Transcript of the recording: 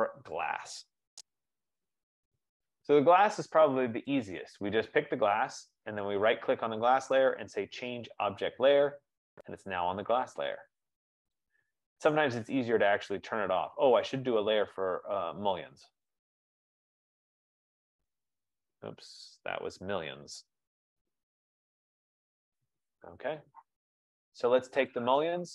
glass. So the glass is probably the easiest. We just pick the glass and then we right click on the glass layer and say change object layer, and it's now on the glass layer. Sometimes it's easier to actually turn it off. Oh, I should do a layer for mullions. Oops, that was millions. Okay, so let's take the mullions